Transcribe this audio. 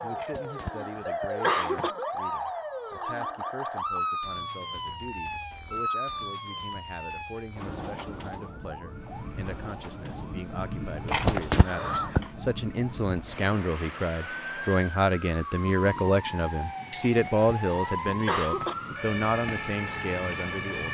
He would sit in his study with a grave air, reading, a task he first imposed upon himself as a duty, but which afterwards became a habit, affording him a special kind of pleasure in the consciousness of being occupied with serious matters. "Such an insolent scoundrel!" he cried, growing hot again at the mere recollection of him. His seat at Bald Hills had been rebuilt, though not on the same scale as under the old